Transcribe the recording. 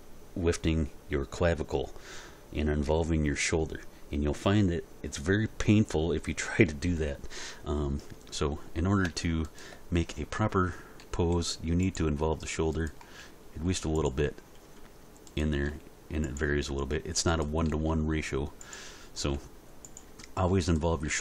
lifting your clavicle and involving your shoulder, and you'll find that it's very painful if you try to do that. So in order to make a proper pose, you need to involve the shoulder at least a little bit in there, and it varies a little bit. It's not a 1-to-1 ratio, so always involve your